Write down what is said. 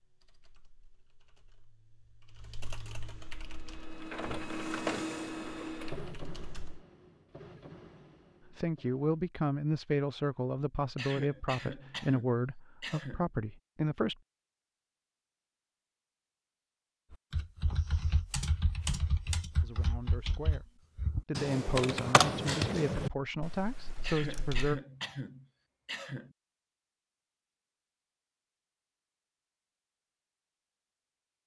Think you will become in this fatal circle of the possibility of profit, in a word, of property. In the first is round or square. Did they impose on each industry a proportional tax so as to preserve